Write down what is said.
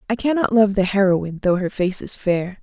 I cannot love the heroine though her face is fair.